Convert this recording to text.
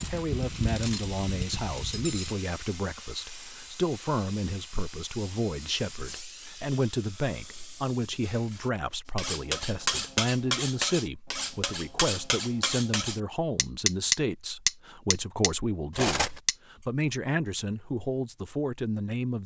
Harry left Madame Delaunay's house immediately after breakfast, still firm in his purpose to avoid Shepherd, and went to the bank, on which he held drafts properly attested, landed in the city, with the request that we send them to their homes in the States, which of course we will do. But Major Anderson, who holds the fort in the name of